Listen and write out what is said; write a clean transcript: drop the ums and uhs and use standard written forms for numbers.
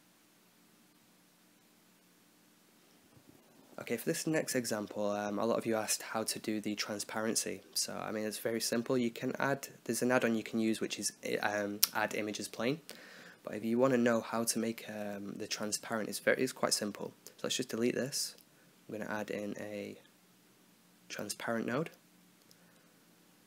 Okay, for this next example, a lot of you asked how to do the transparency. So I mean, it's very simple. You can there's an add-on you can use which is add image as plane. But if you want to know how to make the transparent, it's quite simple. So let's just delete this. I'm going to add in a transparent node.